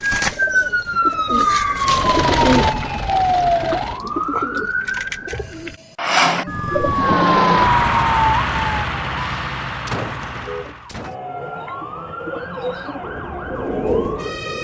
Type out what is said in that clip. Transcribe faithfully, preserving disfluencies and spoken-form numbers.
(no speech)